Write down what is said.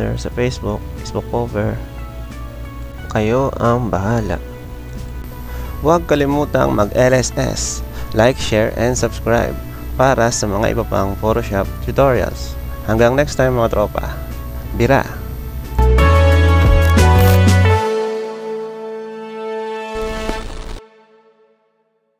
sa Facebook cover. Kayo ang bahala. Huwag kalimutang mag-LSS, like, share, and subscribe para sa mga iba pang Photoshop tutorials. Hanggang next time mga tropa. Bira!